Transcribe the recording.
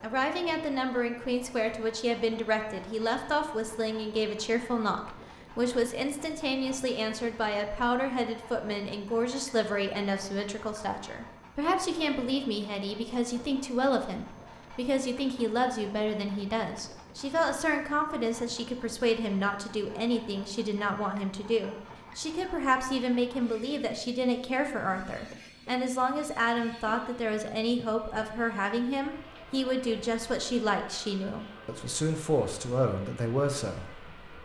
Arriving at the number in Queen Square to which he had been directed, he left off whistling and gave a cheerful knock, which was instantaneously answered by a powder-headed footman in gorgeous livery and of symmetrical stature. "Perhaps you can't believe me, Hetty, because you think too well of him, because you think he loves you better than he does." She felt a certain confidence that she could persuade him not to do anything she did not want him to do. She could perhaps even make him believe that she didn't care for Arthur, and as long as Adam thought that there was any hope of her having him, he would do just what she liked, she knew. But was soon forced to own that they were so.